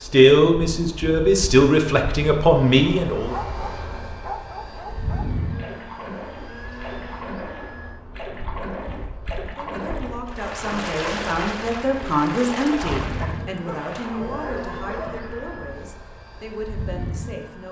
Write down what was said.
Still, Mrs. Jervis, still reflecting upon me and all. They walked up some day and found that their pond was empty, and without any water to hide their doorways, they would have been safe no